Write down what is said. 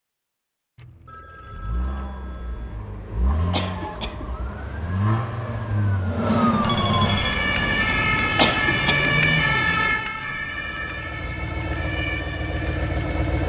(no speech)